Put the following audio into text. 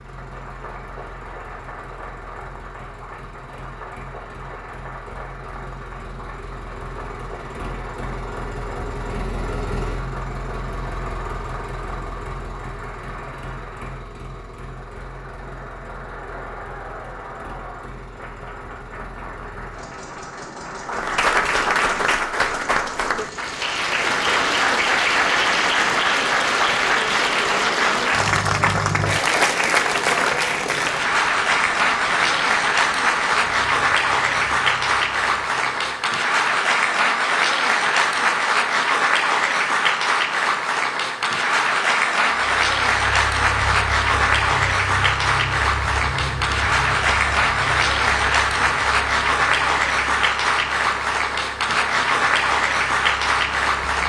(no speech)